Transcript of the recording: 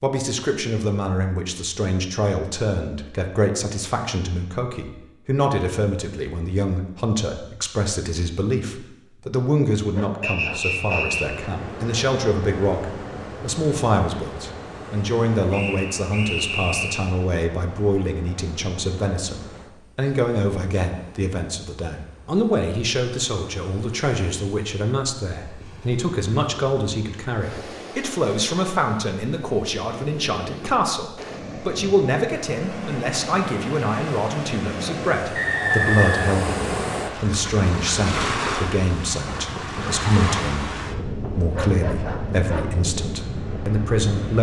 Bobby's description of the manner in which the strange trail turned gave great satisfaction to Mukoki, who nodded affirmatively when the young hunter expressed it as his belief that the Woongas would not come so far as their camp. In the shelter of a big rock, a small fire was built, and during their long waits the hunters passed the time away by broiling and eating chunks of venison, and in going over again the events of the day. On the way he showed the soldier all the treasures the witch had amassed there, and he took as much gold as he could carry. It flows from a fountain in the courtyard of an enchanted castle, but you will never get in unless I give you an iron rod and 2 loaves of bread. The blood held him, and the strange sound, the game sound, was coming to him more clearly every instant. In the prison,